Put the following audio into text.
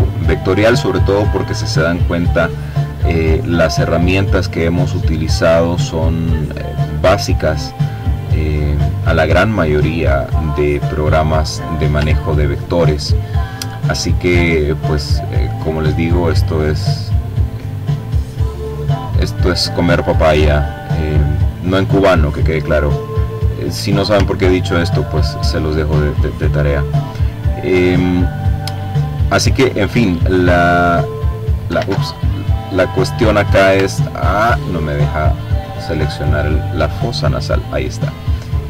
vectorial, sobre todo porque si se dan cuenta las herramientas que hemos utilizado son básicas a la gran mayoría de programas de manejo de vectores. Así que pues como les digo, esto es comer papaya, no en cubano, que quede claro. Si no saben por qué he dicho esto, pues se los dejo de tarea. Así que, en fin, la cuestión acá es, no me deja seleccionar la fosa nasal, ahí está.